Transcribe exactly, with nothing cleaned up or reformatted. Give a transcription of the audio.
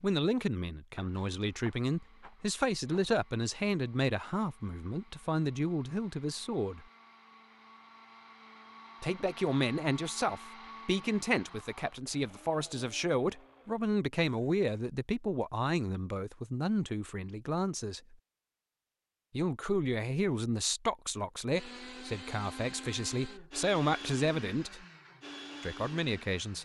When the Lincoln men had come noisily trooping in, his face had lit up and his hand had made a half movement to find the jewelled hilt of his sword. "Take back your men and yourself. Be content with the captaincy of the Foresters of Sherwood." Robin became aware that the people were eyeing them both with none too friendly glances. "You'll cool your heels in the stocks, Locksley," said Carfax viciously. "So much is evident." Drake on many occasions.